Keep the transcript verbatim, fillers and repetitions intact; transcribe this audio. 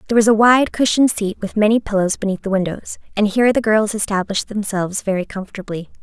There was a wide cushioned seat with many pillows beneath the windows, and here the girls established themselves very comfortably.